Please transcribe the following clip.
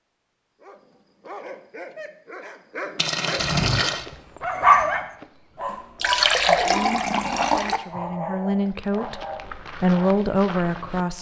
Saturating her linen coat and rolled over across